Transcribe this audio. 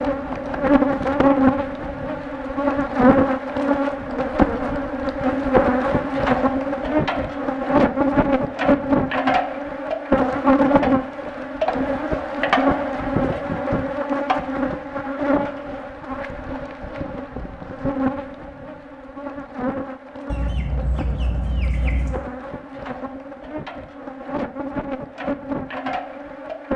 (no speech)